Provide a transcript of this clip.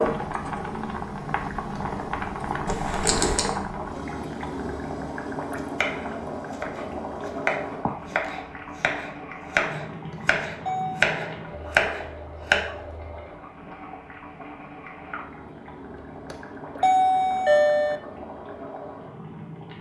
(no speech)